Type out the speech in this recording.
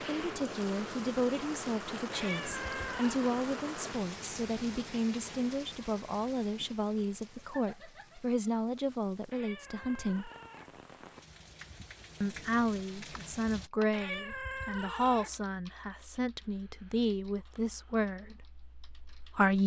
In particular, he devoted himself to the chase, and to all woodland sports, so that he became distinguished above all other chevaliers of the court for his knowledge of all that relates to hunting. Ali, the son of Gray, and the Hall son, hath sent me to thee with this word. Are ye